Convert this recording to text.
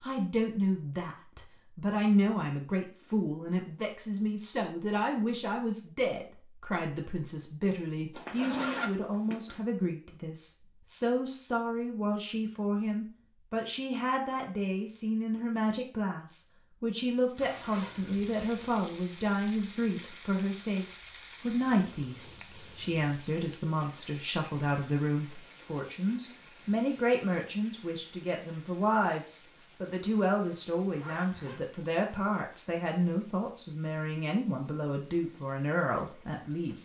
"I don't know that, but I know I am a great fool, and it vexes me so that I wish I was dead," cried the princess bitterly. Beauty would almost have agreed to this, so sorry was she for him, but she had that day seen in her magic glass, which she looked at constantly, that her father was dying of grief for her sake. "Good night, beast," she answered as the monster shuffled out of the room. "Fortunes? Many great merchants wished to get them for wives, but the two eldest always answered that for their parts they had no thoughts of marrying anyone below a duke or an earl, at least.